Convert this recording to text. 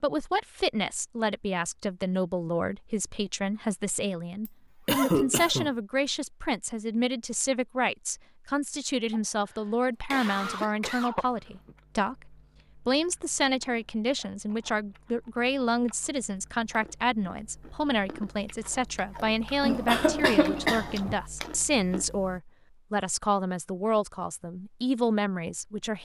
But with what fitness, let it be asked of the noble lord, his patron, has this alien, whom the concession of a gracious prince has admitted to civic rights, constituted himself the lord paramount of our internal polity, Doc, blames the sanitary conditions in which our gray-lunged citizens contract adenoids, pulmonary complaints, etc., by inhaling the bacteria which lurk in dust, sins, or, let us call them as the world calls them, evil memories, which are